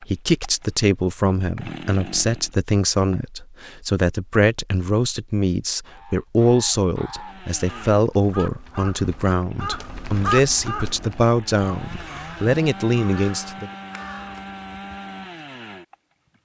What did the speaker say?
He kicked the table from him and upset the things on it, so that the bread and roasted meats were all soiled as they fell over onto the ground. On this he put the bow down, letting it lean against the